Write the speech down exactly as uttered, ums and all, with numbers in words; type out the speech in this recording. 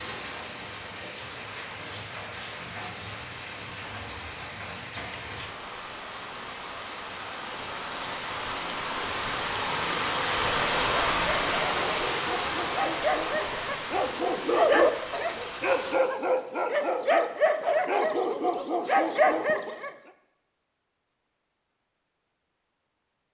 (no speech)